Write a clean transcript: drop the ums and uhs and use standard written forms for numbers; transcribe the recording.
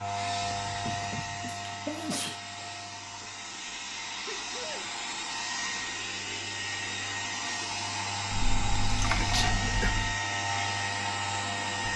(no speech)